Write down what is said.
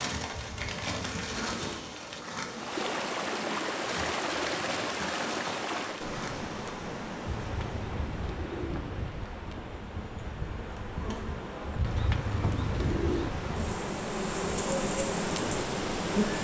(no speech)